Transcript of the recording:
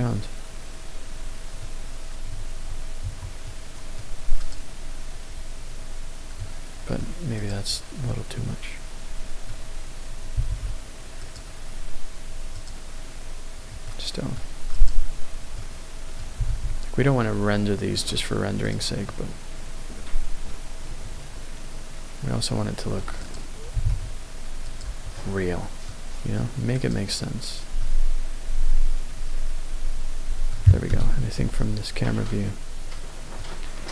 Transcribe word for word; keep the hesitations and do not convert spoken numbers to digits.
around. But maybe that's a little too much. Still. Like, we don't want to render these just for rendering's sake, but we also want it to look real. You know, make it make sense. There we go. And I think from this camera view,